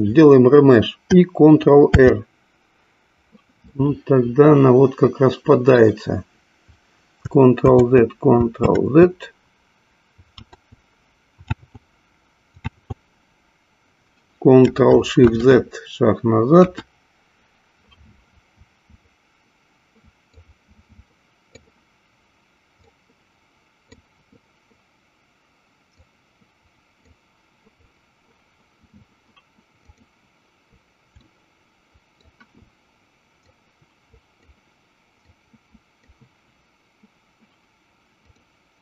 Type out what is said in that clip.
Сделаем ремеш и Ctrl-R. Ну, тогда она вот как распадается. Ctrl-Z, Ctrl-Z. Ctrl-Shift-Z, шаг назад.